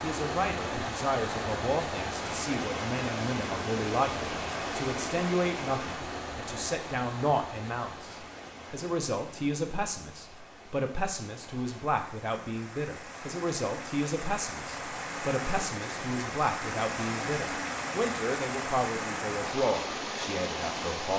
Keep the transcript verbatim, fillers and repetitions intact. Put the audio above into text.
He is a writer who desires above all things to see what men and women are really like, to extenuate nothing, and to set down naught in malice. As a result, he is a pessimist, but a pessimist who is black without being bitter. As a result, he is a pessimist, but a pessimist who is black without being bitter. Winter they will probably go abroad, she added after a pause.